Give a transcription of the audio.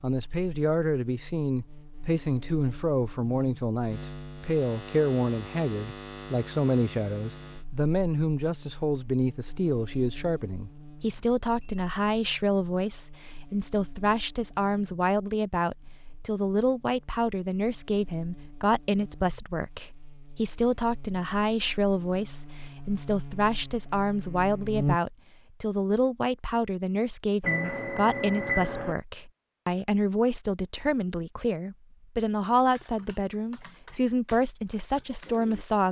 On this paved yard are to be seen, pacing to and fro from morning till night, pale, careworn, and haggard, like so many shadows, the men whom justice holds beneath the steel she is sharpening. He still talked in a high, shrill voice, and still thrashed his arms wildly about, till the little white powder the nurse gave him got in its blessed work. He still talked in a high, shrill voice, and still thrashed his arms wildly about, till the little white powder the nurse gave him got in its blessed work. And her voice still determinedly clear, but in the hall outside the bedroom, Susan burst into such a storm of sobs